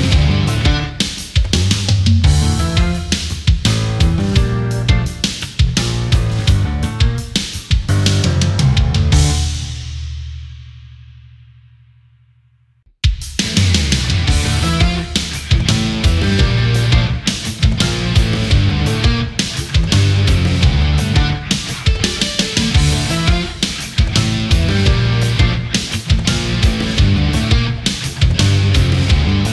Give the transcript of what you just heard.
(no speech)